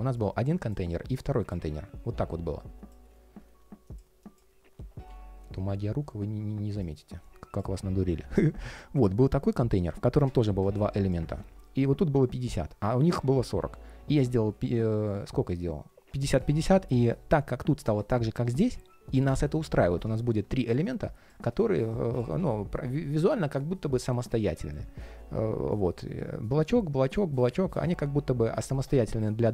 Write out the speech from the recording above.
У нас был один контейнер и второй контейнер. Вот так вот было. Тумадия рук вы не заметите, как вас надурили. Вот, был такой контейнер, в котором тоже было 2 элемента. И вот тут было 50, а у них было 40. И я сделал, сколько сделал? 50-50, и так как тут стало так же, как здесь, и нас это устраивает, у нас будет 3 элемента, которые, ну, визуально как будто бы самостоятельны. Вот, блочок, блочок, блочок, они как будто бы самостоятельны для